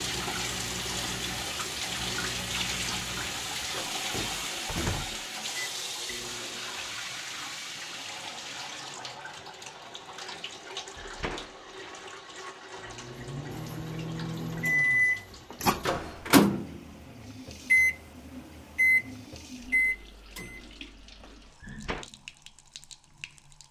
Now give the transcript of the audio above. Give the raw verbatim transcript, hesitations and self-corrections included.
(no speech)